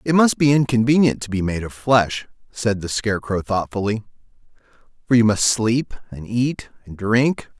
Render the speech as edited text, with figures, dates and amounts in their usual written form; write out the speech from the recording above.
"It must be inconvenient to be made of flesh," said the Scarecrow thoughtfully, "for you must sleep and eat and drink